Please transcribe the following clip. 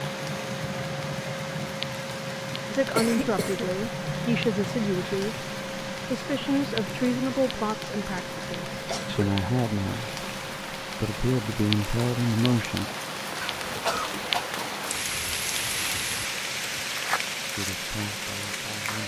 Said uninterruptedly, Keisha's assiduity, suspicions of treasonable plots and practices. I had none, but appeared to be impelled into motion. It is passed by